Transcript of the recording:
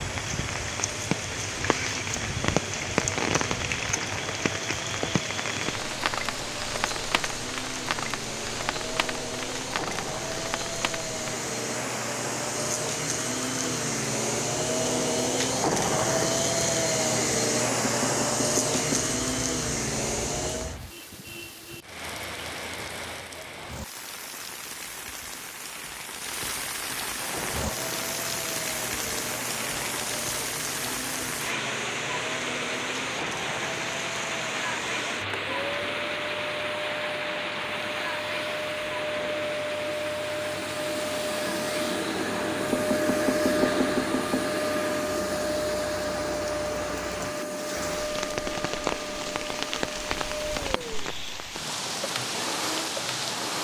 (no speech)